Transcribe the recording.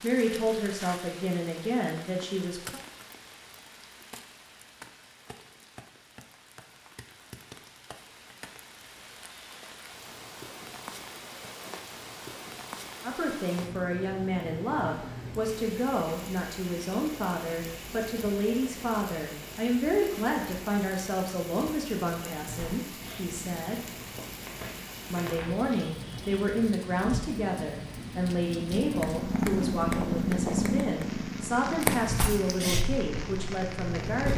Mary told herself again and again that she was proper thing for a young man in love was to go, not to his own father, but to the lady's father. "I am very glad to find ourselves alone, Mr. Boncassen," he said. Monday morning, they were in the grounds together, and Lady Mabel, who was walking with Mrs. Finn, saw them pass through a little gate which led from the garden